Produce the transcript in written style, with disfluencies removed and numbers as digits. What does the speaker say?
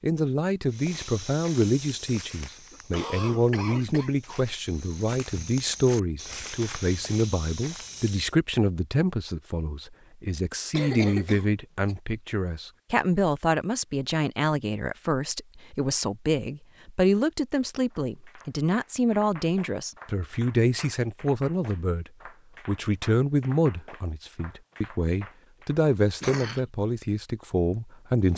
In the light of these profound religious teachings, may anyone reasonably question the right of these stories to a place in the Bible? The description of the tempest that follows is exceedingly vivid and picturesque. Cap'n Bill thought it must be a giant alligator at first, it was so big, but he looked at them sleepily. It did not seem at all dangerous. After a few days he sent forth another bird, which returned with mud on its feet, a quick way to divest them of their polytheistic form and